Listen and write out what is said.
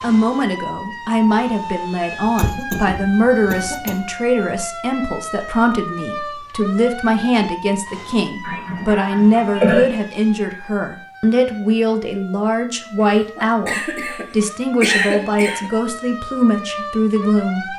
A moment ago, I might have been led on by the murderous and traitorous impulse that prompted me to lift my hand against the king, but I never could have injured her. And it wheeled a large white owl, distinguishable by its ghostly plumage through the gloom.